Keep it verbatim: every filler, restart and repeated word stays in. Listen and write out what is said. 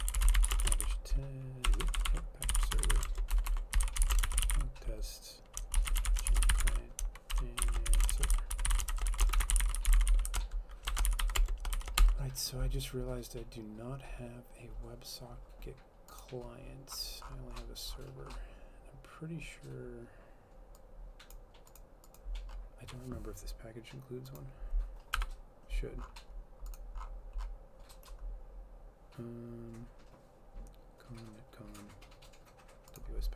Test. Right, so I just realized I do not have a WebSocket client. I only have a server. I'm pretty sure. I don't remember if this package includes one. Should. Um, con, con, W S